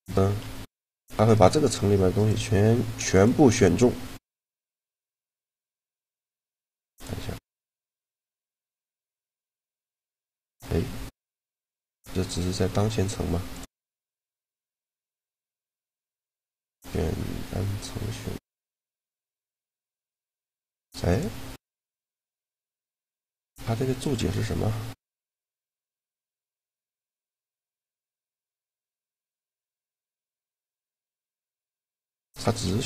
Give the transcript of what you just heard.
它会把这个层里面的东西全部选中。看一下，这只是在当前层嘛？选单层选，它这个注解是什么？它只是